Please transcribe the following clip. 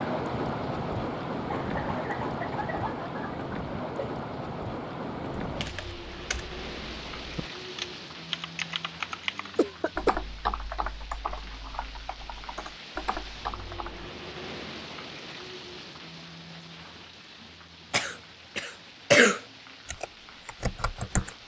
(no speech)